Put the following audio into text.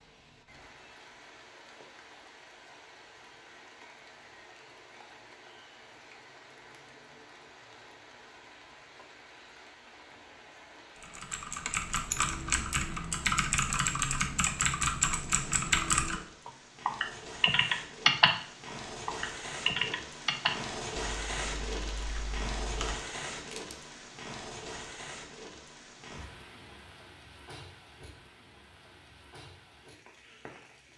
(no speech)